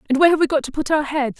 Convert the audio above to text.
And where have we got to put our heads?